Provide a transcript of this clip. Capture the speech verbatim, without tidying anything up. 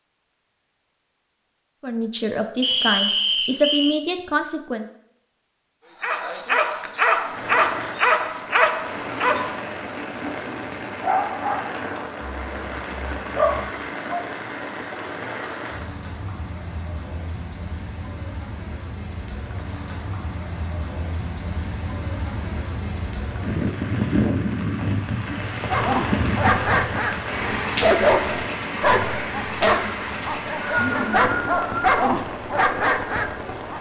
Furniture of this kind is of immediate consequence.